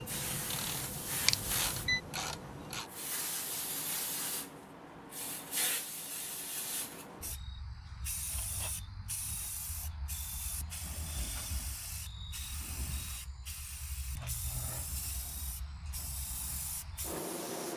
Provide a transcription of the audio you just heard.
(no speech)